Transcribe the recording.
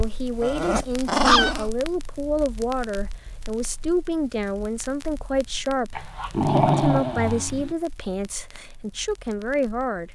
He waded into a little pool of water and was stooping down when something quite sharp picked him up by the seat of the pants and shook him very hard.